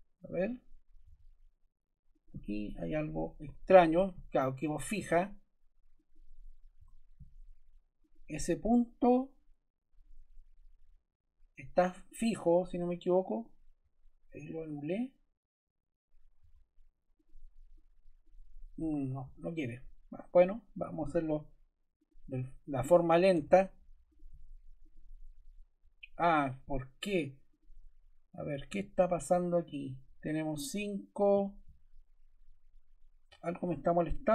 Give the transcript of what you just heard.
A ver. Aquí hay algo extraño. Claro, que vos fija ese punto está fijo, si no me equivoco. Ahí lo anulé. No quiere. Bueno, vamos a hacerlo de la forma lenta. ¿Por qué? A ver, ¿qué está pasando aquí? Tenemos 5. Algo me está molestando.